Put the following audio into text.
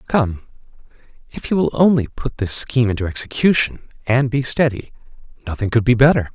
Come, if you will only put this scheme into execution and be steady, nothing could be better.